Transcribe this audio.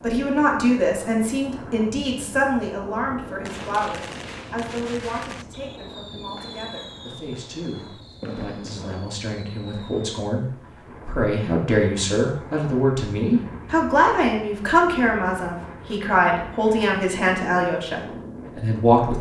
But he would not do this, and seemed indeed suddenly alarmed for his flowers, as though they wanted to take them from him altogether. The face, too, replied Mrs. Lammle, staring at him with cold scorn. Pray, how dare you, sir, utter the word to me? How glad I am you've come, Karamazov, he cried, holding out his hand to Alyosha. And had walked with